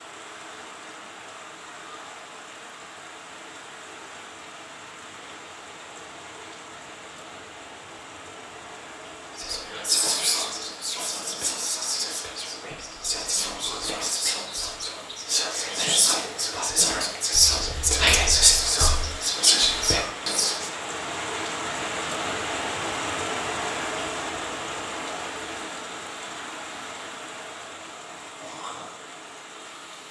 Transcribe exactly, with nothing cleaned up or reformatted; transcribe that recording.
(no speech)